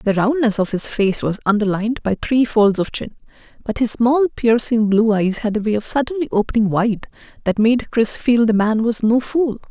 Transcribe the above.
The roundness of his face was underlined by 3 folds of chin, but his small, piercing blue eyes had a way of suddenly opening wide that made Chris feel the man was no fool.